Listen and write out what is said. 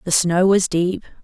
The snow was deep,